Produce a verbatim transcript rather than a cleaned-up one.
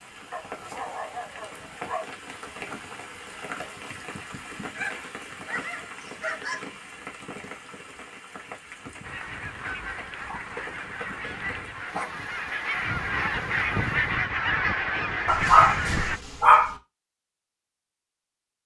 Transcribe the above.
(no speech)